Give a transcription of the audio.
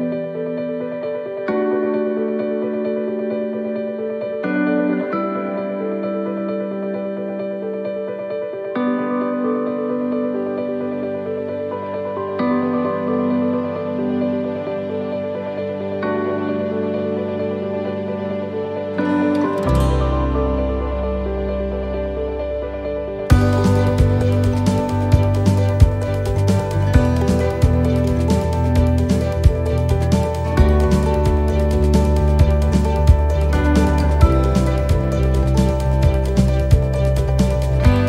(no speech)